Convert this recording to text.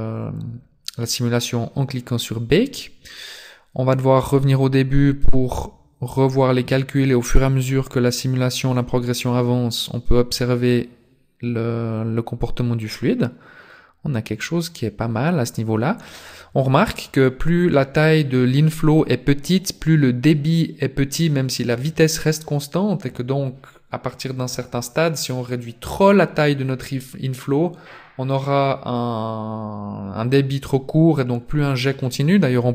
la simulation en cliquant sur Bake. On va devoir revenir au début pour revoir les calculs et au fur et à mesure que la simulation, la progression avance, on peut observer le comportement du fluide. On a quelque chose qui est pas mal à ce niveau-là. On remarque que plus la taille de l'inflow est petite, plus le débit est petit, même si la vitesse reste constante, et que donc, à partir d'un certain stade, si on réduit trop la taille de notre inflow, on aura un débit trop court et donc plus un jet continu. D'ailleurs, on